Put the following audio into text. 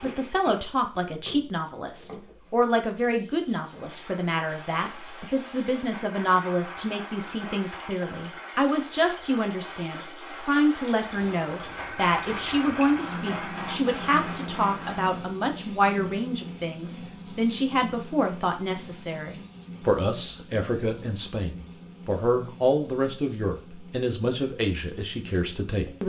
But the fellow talked like a cheap novelist, or like a very good novelist for the matter of that, if it's the business of a novelist to make you see things clearly. I was just, you understand, trying to let her know that if she were going to speak, she would have to talk about a much wider range of things than she had before thought necessary. For us, Africa and Spain. For her, all the rest of Europe, and as much of Asia as she cares to take.